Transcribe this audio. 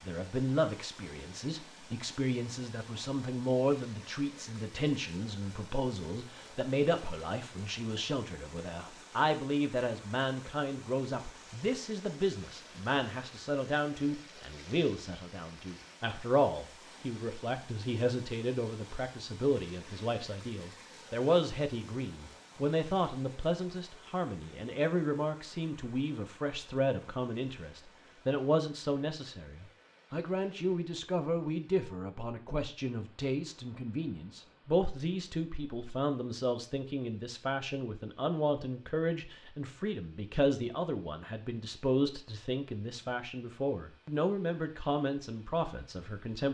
There have been love experiences that were something more than the treats and attentions and proposals that made up her life when she was sheltered over there. I believe that as mankind grows up, this is the business man has to settle down to and will settle down to. After all, he would reflect as he hesitated over the practicability of his life's ideals. There was Hetty Green. When they thought in the pleasantest harmony and every remark seemed to weave a fresh thread of common interest, then it wasn't so necessary. I grant you we discover we differ upon a question of taste and convenience. Both these two people found themselves thinking in this fashion with an unwonted courage and freedom because the other one had been disposed to think in this fashion before. No remembered comments and profits of her contemporaries